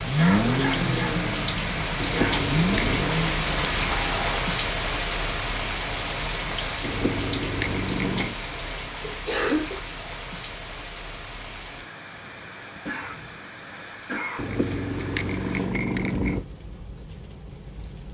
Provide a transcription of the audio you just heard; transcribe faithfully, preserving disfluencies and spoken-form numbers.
(no speech)